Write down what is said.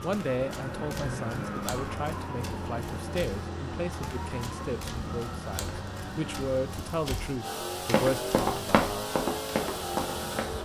One day I told my sons that I would try to make a flight of stairs in place of the cane steps on both sides, which were, to tell the truth, the worst part of our house.